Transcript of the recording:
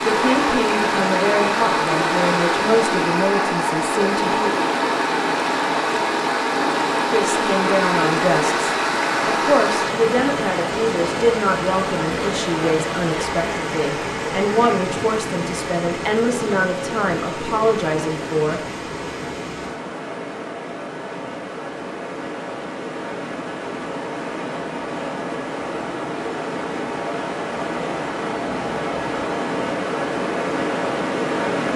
The campaign became a very hot one during which most of the militancy seemed to be. This came down on desks. Of course, the Democratic leaders did not welcome an issue raised unexpectedly, and one which forced them to spend an endless amount of time apologizing for